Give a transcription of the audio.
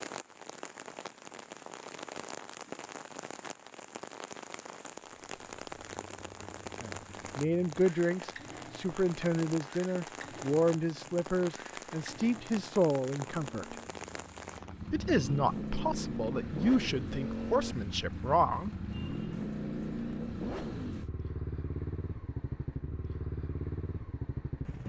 Made him good drinks, superintended his dinner, warmed his slippers, and steeped his soul in comfort. "It is not possible that you should think horsemanship wrong."